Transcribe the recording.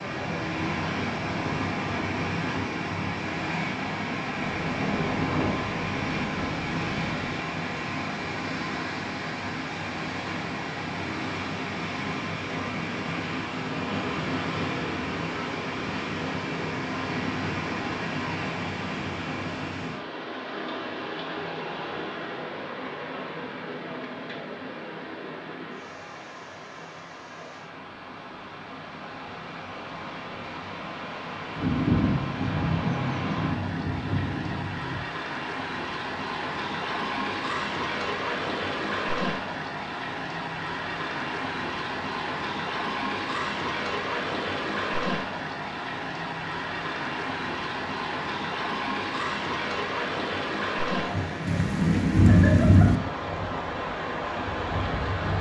(no speech)